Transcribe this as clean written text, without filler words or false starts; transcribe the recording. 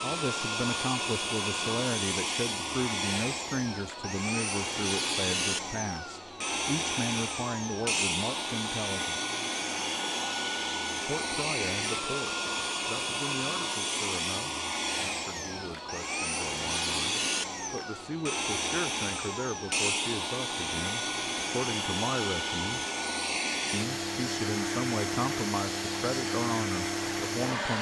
All this had been accomplished with a celerity that showed the crew to be no strangers to the maneuver through which they had just passed, each man requiring to work with marked intelligence. Port Praya and the port. That was in the article, sure enough, answered he who had questioned Romano. But the Sea Witch will scarce anchor there before she is off again, according to my reckoning. He should in some way compromise the credit or honor of one upon